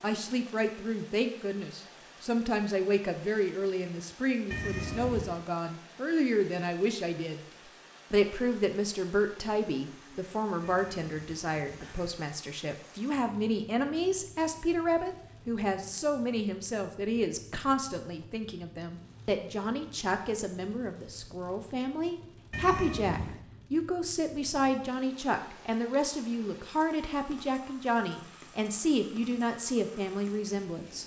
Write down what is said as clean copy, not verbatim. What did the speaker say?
I sleep right through, thank goodness. Sometimes I wake up very early in the spring before the snow is all gone, earlier than I wish I did." But it proved that Mr. Bert Tybee, the former bartender, desired the postmastership. "Do you have many enemies?" asked Peter Rabbit, who has so many himself that he is constantly thinking of them. "That Johnny Chuck is a member of the Squirrel family? Happy Jack, you go sit beside Johnny Chuck, and the rest of you look hard at Happy Jack and Johnny and see if you do not see a family resemblance."